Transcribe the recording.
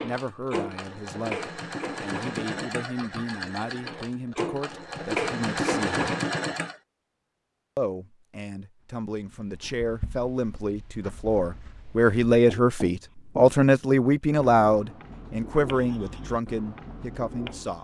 never heard I of his life, and he bade Ibrahim bin al-Mahdi bring him to court, that he might see him. Oh, and, tumbling from the chair, fell limply to the floor, where he lay at her feet, alternately weeping aloud and quivering with drunken, hiccoughing sobs.